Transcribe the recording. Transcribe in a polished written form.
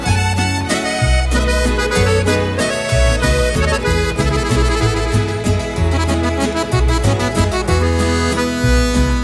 (no speech)